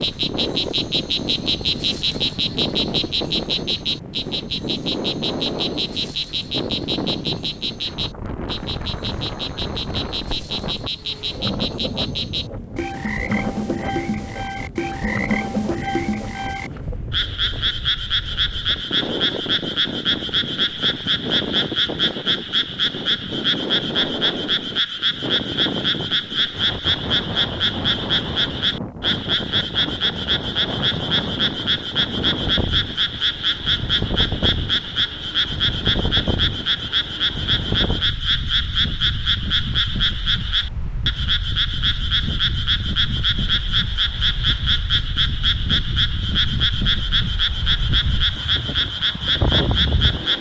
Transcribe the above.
(no speech)